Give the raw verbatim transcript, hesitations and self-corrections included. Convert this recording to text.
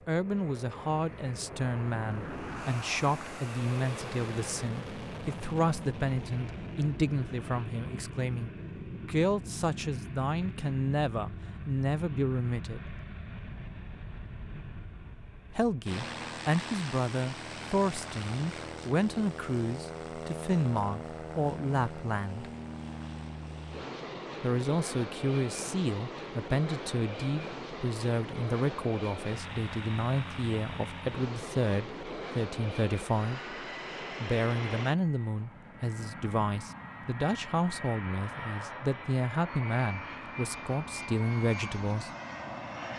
Urban was a hard and stern man, and shocked at the immensity of the sin, he thrust the penitent indignantly from him, exclaiming, "Guilt such as thine can never, never be remitted." Helgi and his brother Thorstein went on a cruise to Finnmark or Lapland. There is also a curious seal appended to a deed preserved in the Record Office dated the ninth year of Edward the third, thirteen thirty-five, bearing the Man in the Moon as its device. The Dutch household myth is that the unhappy man was caught stealing vegetables.